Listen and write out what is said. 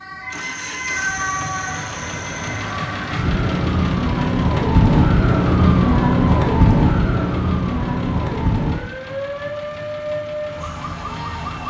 (no speech)